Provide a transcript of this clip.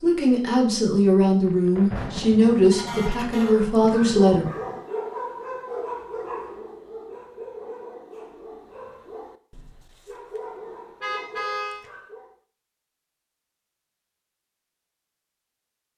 Looking absently around the room, she noticed the packet of her father's letter.